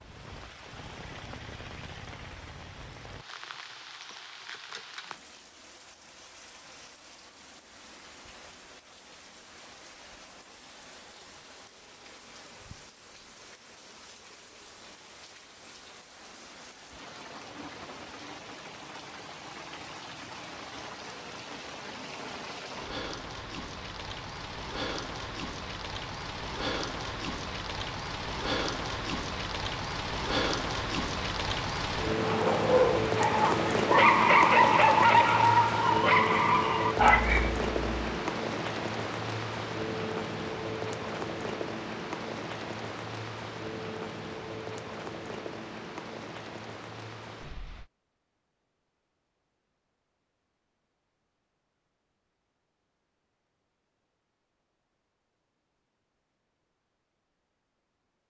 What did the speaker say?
(no speech)